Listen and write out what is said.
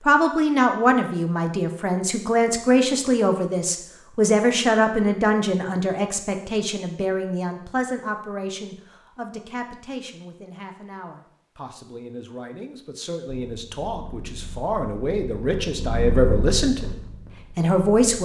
Probably not one of you, my dear friends, who glanced graciously over this was ever shut up in a dungeon under expectation of bearing the unpleasant operation of decapitation within half an hour. Possibly in his writings, but certainly in his talk, which is far and away the richest I have ever listened to. And her voice